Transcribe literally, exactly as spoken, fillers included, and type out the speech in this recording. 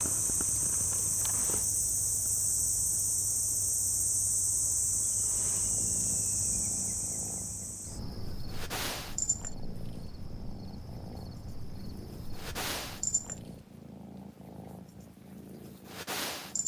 (no speech)